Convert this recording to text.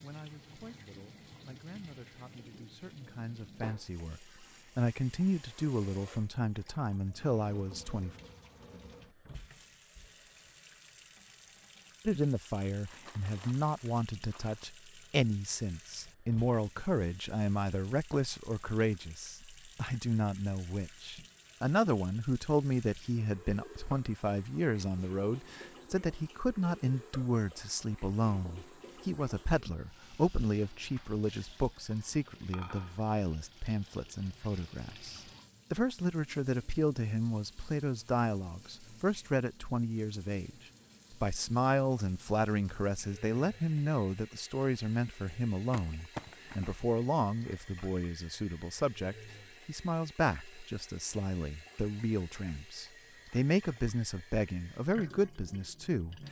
When I was quite little, my grandmother taught me to do certain kinds of fancy work, and I continued to do a little from time to time until I was 24. Put it in the fire and have not wanted to touch any since. In moral courage, I am either reckless or courageous. I do not know which. Another one, who told me that he had been 25 years on the road, said that he could not endure to sleep alone. He was a peddler, openly of cheap religious books and secretly of the vilest pamphlets and photographs. The first literature that appealed to him was Plato's Dialogues, first read at 20 years of age. By smiles and flattering caresses they let him know that the stories are meant for him alone, and before long, if the boy is a suitable subject, he smiles back just as slyly. The real tramps. They make a business of begging, a very good business too,